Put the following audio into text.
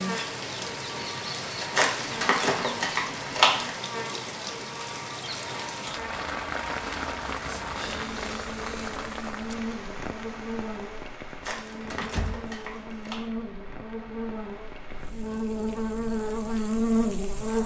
(no speech)